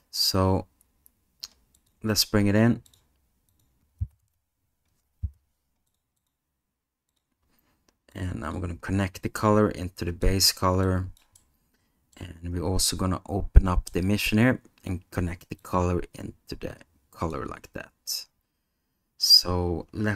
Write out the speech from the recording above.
So let's bring it in. And I'm going to connect the color into the base color. And we're also going to open up the emission here and connect the color into the color like that. So let's